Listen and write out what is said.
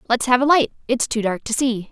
Let's have a light. It's too dark to see.